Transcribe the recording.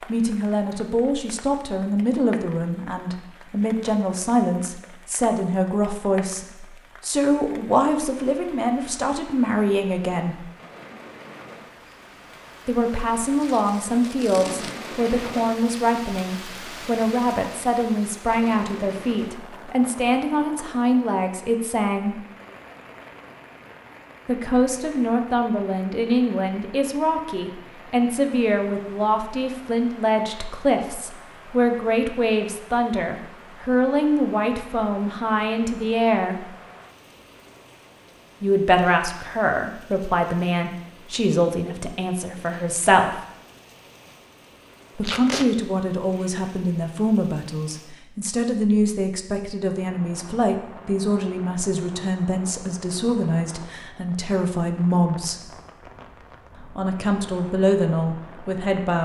Meeting Helene at a ball, she stopped her in the middle of the room and, amid general silence, said in her gruff voice, "So, wives of living men have started marrying again." They were passing along some fields where the corn was ripening, when a rabbit suddenly sprang out at their feet, and standing on its hind legs, it sang, "The coast of Northumberland in England is rocky and severe with lofty flint-ledged cliffs, where great waves thunder, hurling the white foam high into the air." "You had better ask her," replied the man. "She is old enough to answer for herself." But contrary to what had always happened in their former battles, instead of the news they expected of the enemy's flight, these orderly masses returned thence as disorganized and terrified mobs. On a camp stool below the knoll, with head bowed,